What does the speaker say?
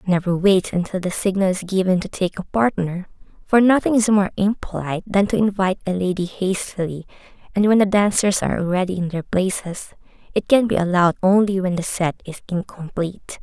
Never wait until the signal is given to take a partner, for nothing is more impolite than to invite a lady hastily, and when the dancers are already in their places, it can be allowed only when the set is incomplete.